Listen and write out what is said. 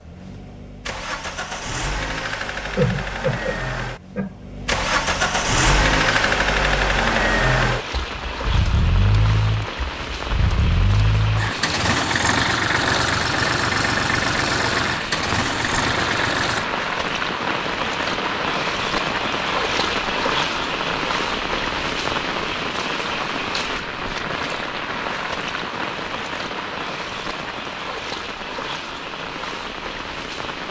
(no speech)